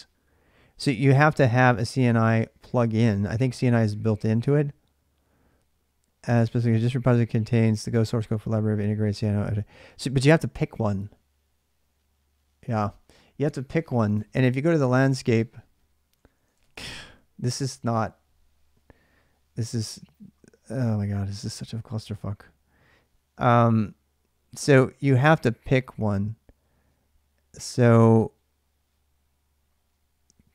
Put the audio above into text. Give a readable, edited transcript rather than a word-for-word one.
So you have to have a CNI plug-in. I think CNI is built into it. Specifically, this repository contains the Go source code for library of integrated CNI. So, but you have to pick one. Yeah, you have to pick one. And if you go to the landscape, this is, oh my God, this is such a clusterfuck. So you have to pick one. So